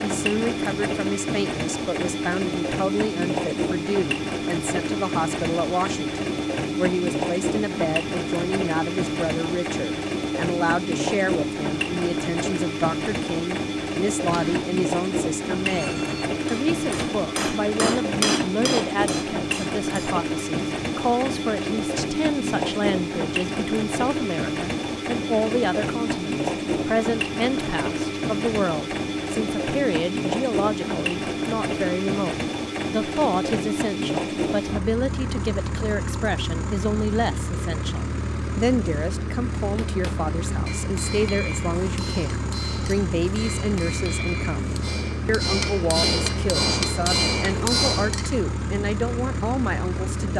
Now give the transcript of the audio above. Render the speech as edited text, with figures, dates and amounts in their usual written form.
He soon recovered from his faintness, but was found to be totally unfit for duty and sent to the hospital at Washington, where he was placed in a bed adjoining that of his brother Richard, and allowed to share with him in the attentions of Dr. King, Miss Lottie, and his own sister May. A recent book by one of the most learned advocates of this hypothesis calls for at least 10 such land bridges between South America and all the other continents, present and past, of the world, since a period geologically not very remote. The thought is essential, but ability to give it clear expression is only less essential. Then, dearest, come home to your father's house and stay there as long as you can. Bring babies and nurses and come. Your Uncle Walt was killed, she sobbed, and Uncle Art too, and I don't want all my uncles to die.